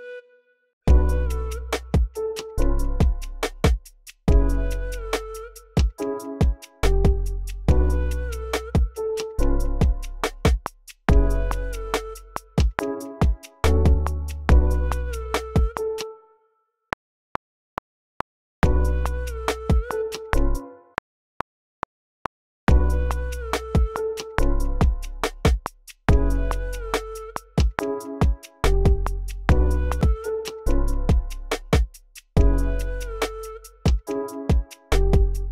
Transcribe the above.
(no speech)